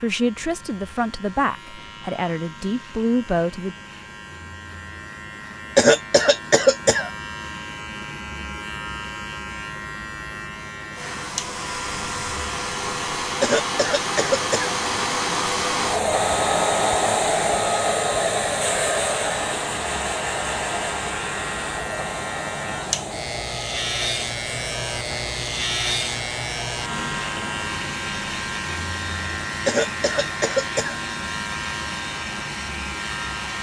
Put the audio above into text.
for she had twisted the front to the back, had added a deep blue bow to the